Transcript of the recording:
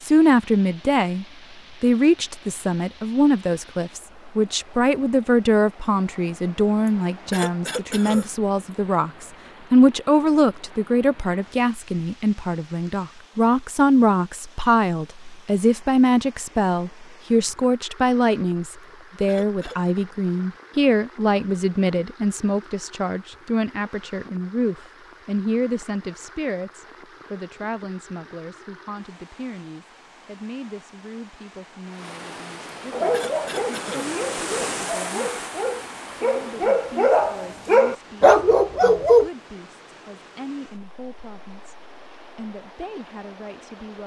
Soon after midday, they reached the summit of one of those cliffs, which, bright with the verdure of palm trees, adorn like gems the tremendous walls of the rocks, and which overlooked the greater part of Gascony and part of Languedoc. Rocks on rocks piled, as if by magic spell, here scorched by lightnings, there with ivy green. Here light was admitted and smoke discharged through an aperture in the roof, and here the scent of spirits, for the traveling smugglers who haunted the Pyrenees had made this rude people familiar with the most good beasts as any in the whole province, and that they had a right to be